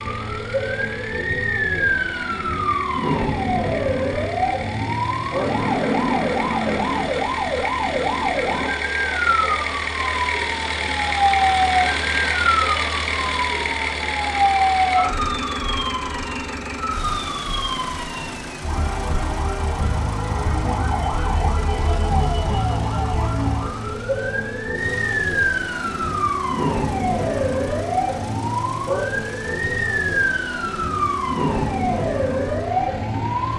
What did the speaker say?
(no speech)